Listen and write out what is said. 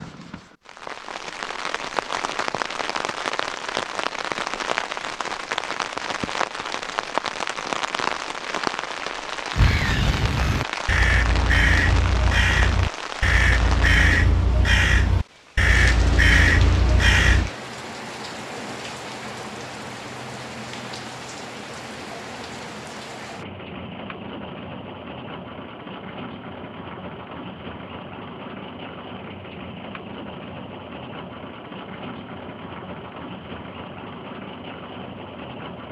(no speech)